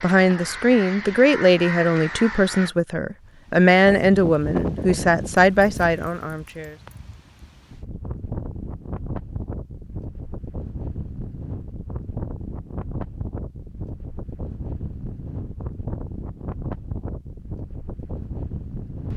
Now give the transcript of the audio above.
Behind the screen, the great lady had only 2 persons with her, a man and a woman, who sat side by side on armchairs.